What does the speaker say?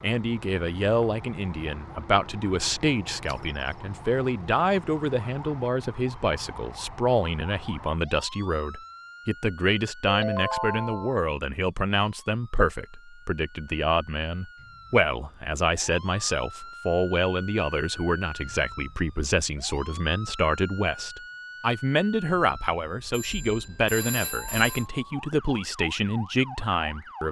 Andy gave a yell like an Indian, about to do a stage scalping act, and fairly dived over the handlebars of his bicycle, sprawling in a heap on the dusty road. "Get the greatest diamond expert in the world, and he'll pronounce them perfect," predicted the odd man. Well, as I said myself, Falwell and the others, who were not exactly prepossessing sort of men, started west. I've mended her up, however, so she goes better than ever, and I can take you to the police station in jig time.